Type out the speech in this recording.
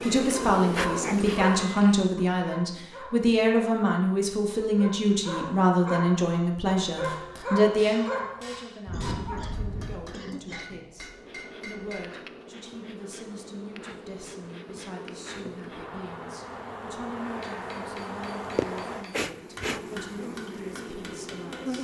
He took his fowling piece and began to hunt over the island with the air of a man who is fulfilling a duty rather than enjoying a pleasure, and at the end of a quarter of an hour he had killed a goat and 2 kids. In a word, should he be the sinister mute of destiny beside the soon happy beings, returning no back into the melancholy conflict, but to whom he is peace and